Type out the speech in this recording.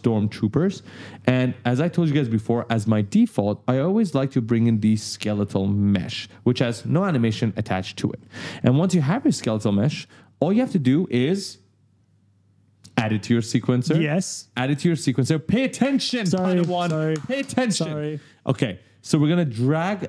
stormtroopers. And as I told you guys before, as my default, I always like to bring in the skeletal mesh, which has no animation attached to it. And once you have your skeletal mesh, all you have to do is add it to your sequencer. Yes. Add it to your sequencer. Pay attention, Padawan. Pay attention. Okay. So we're going to drag